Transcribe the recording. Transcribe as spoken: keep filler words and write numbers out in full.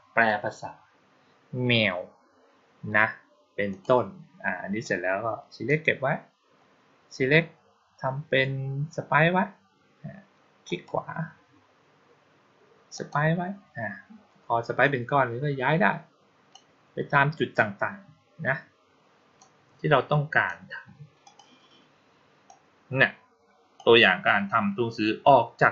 แปลภาษาแมวนะเป็นต้นอ่าอันนี้เสร็จแล้วก็ select เก็บไว้ select ทำเป็นสไปร์ไว้คลิกขวาสไปร์ไว้อ่าพอสไปร์เป็นก้อนนี้ก็ย้ายได้ไปตามจุดต่างๆนะที่เราต้องการทำเนี่ยตัวอย่างการทำตัวหนังสือออกจาก